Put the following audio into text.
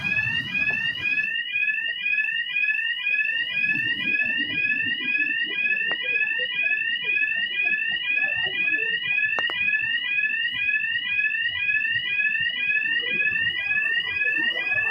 (no speech)